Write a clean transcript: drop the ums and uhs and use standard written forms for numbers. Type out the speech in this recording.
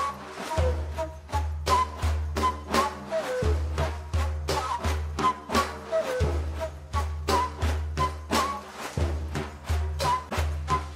(no speech)